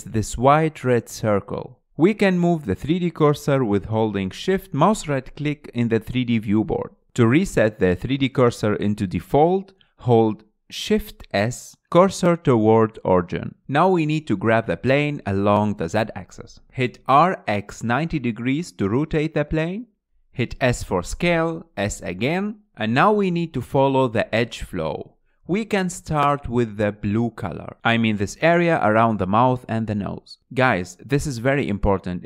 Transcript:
this white red circle. We can move the 3D cursor with holding Shift mouse right click in the 3D viewboard. To reset the 3D cursor into default, hold Shift S, cursor toward origin. Now we need to grab the plane along the Z-axis. Hit RX 90 degrees to rotate the plane. Hit S for scale, S again, and now we need to follow the edge flow. We can start with the blue color. I mean this area around the mouth and the nose. Guys, this is very important.